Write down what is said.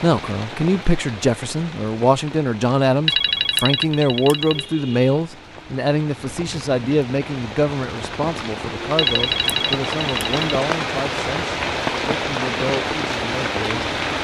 Now, Colonel, can you picture Jefferson, or Washington, or John Adams franking their wardrobes through the mails and adding the facetious idea of making the government responsible for the cargo for the sum of $1.05, which will go each of the